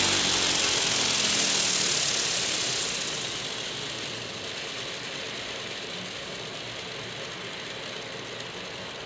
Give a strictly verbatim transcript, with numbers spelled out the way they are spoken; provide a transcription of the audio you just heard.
(no speech)